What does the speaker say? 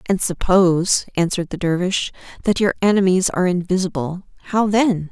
"And suppose," answered the dervish, "that your enemies are invisible. How then?"